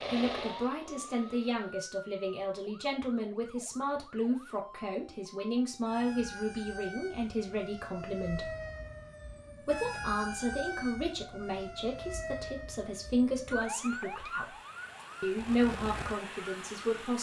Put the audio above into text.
He looked the brightest and the youngest of living elderly gentlemen, with his smart blue frock coat, his winning smile, his ruby ring, and his ready compliment. With that answer, the incorrigible Major kissed the tips of his fingers to us and walked out. No half-confidences were possible.